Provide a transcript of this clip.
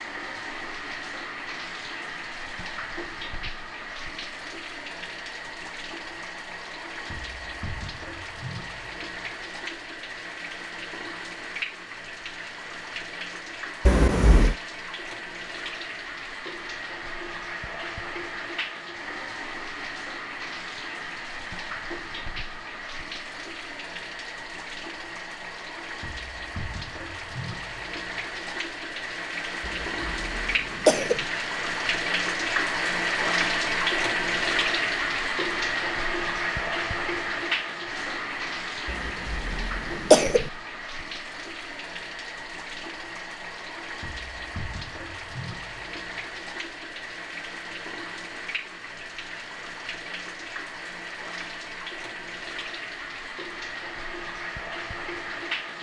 (no speech)